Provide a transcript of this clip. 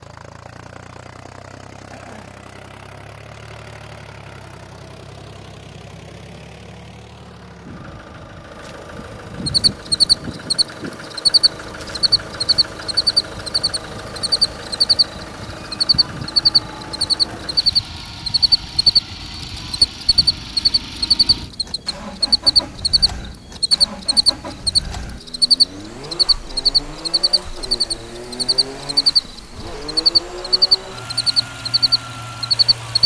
(no speech)